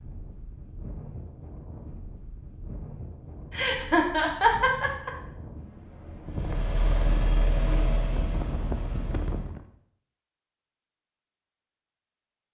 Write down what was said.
(no speech)